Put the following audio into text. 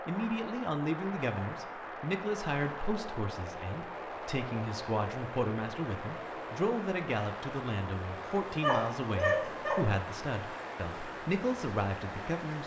Immediately on leaving the governor's, Nicholas hired post horses and, taking his squadron quartermaster with him, drove at a gallop to the landowner 14 miles away who had the stud. Nicholas arrived at the governor's